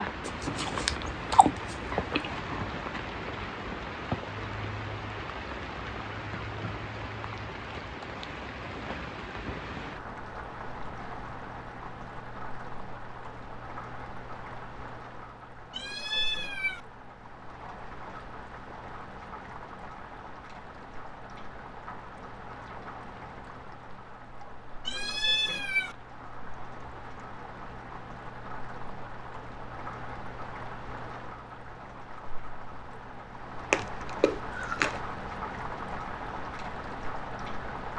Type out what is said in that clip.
(no speech)